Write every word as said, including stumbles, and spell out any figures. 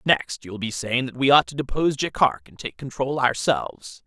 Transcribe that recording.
Next, you'll be saying that we ought to depose Jekark and take control ourselves.